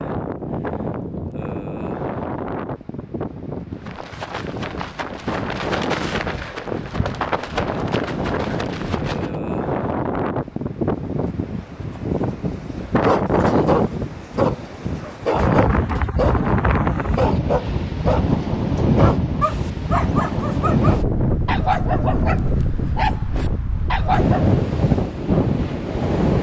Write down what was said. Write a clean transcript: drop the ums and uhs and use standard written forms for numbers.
(no speech)